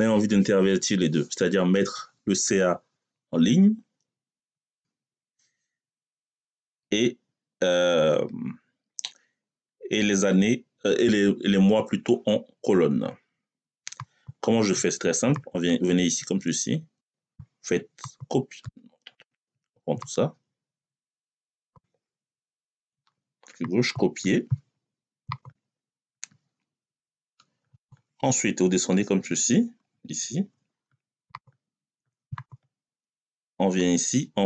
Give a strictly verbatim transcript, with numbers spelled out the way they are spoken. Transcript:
On a envie d'intervertir les deux, c'est-à-dire mettre le C A en ligne et, euh, et les années euh, et, les, et les mois plutôt en colonne. Comment je fais? C'est très simple. On vient, venez ici comme ceci. Faites copie. On prend tout ça. Clic gauche, copier. Ensuite, vous descendez comme ceci, ici. On vient ici, on